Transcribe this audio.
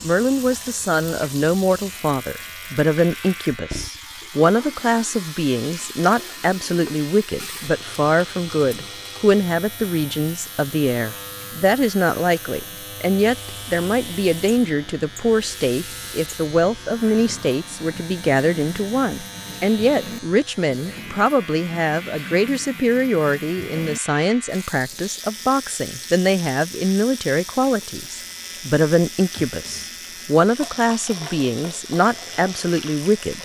Merlin was the son of no mortal father, but of an incubus, one of a class of beings not absolutely wicked, but far from good, who inhabit the regions of the air. That is not likely, and yet there might be a danger to the poor state if the wealth of many states were to be gathered into one. And yet, rich men probably have a greater superiority in the science and practice of boxing than they have in military qualities, but of an incubus, one of a class of beings not absolutely wicked,